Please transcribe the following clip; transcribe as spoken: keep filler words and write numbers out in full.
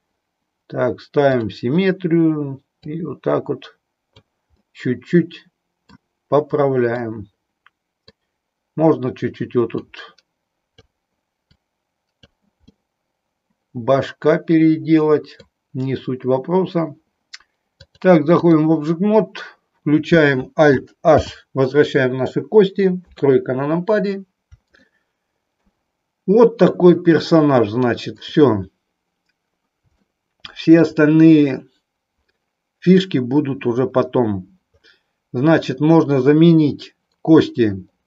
Так, ставим симметрию и вот так вот чуть-чуть поправляем. Можно чуть-чуть вот тут башка переделать, не суть вопроса. Так, заходим в Object Mode, включаем Alt-H, возвращаем наши кости, тройка на нампаде. Вот такой персонаж, значит, все. Все остальные фишки будут уже потом. Значит, можно заменить кости